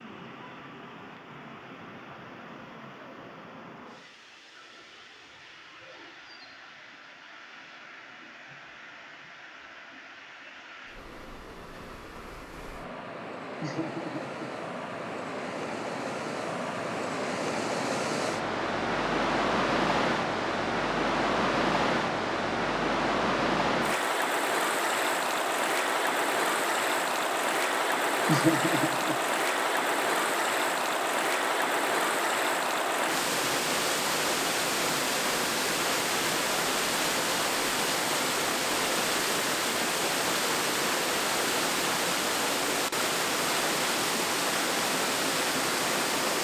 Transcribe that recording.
(no speech)